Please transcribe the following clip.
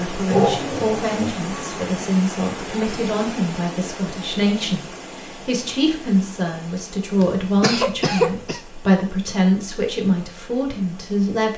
reparation or vengeance for this insult committed on him by the Scottish nation. His chief concern was to draw advantage from it, by the pretence which it might afford him to levy